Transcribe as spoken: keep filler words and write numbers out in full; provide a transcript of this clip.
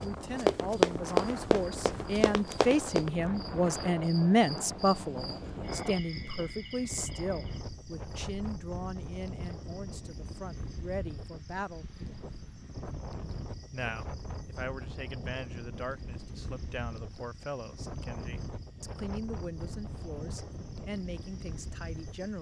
Lieutenant Alden was on his horse, and facing him was an immense buffalo, standing perfectly still, with chin drawn in and horns to the front, ready for battle. Now, if I were to take advantage of the darkness to slip down to the poor fellow, said Kennedy. Cleaning the windows and floors, and making things tidy generally.